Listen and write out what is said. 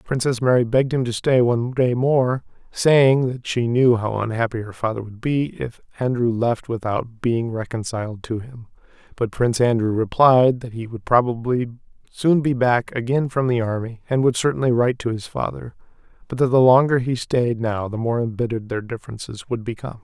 Princess Mary begged him to stay one day more, saying that she knew how unhappy her father would be if Andrew left without being reconciled to him. But Prince Andrew replied that he would probably soon be back again from the army and would certainly write to his father, but that the longer he stayed now, the more embittered their differences would become.